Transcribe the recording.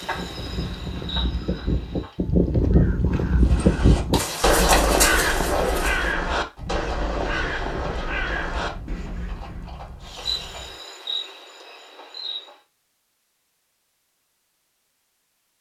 (no speech)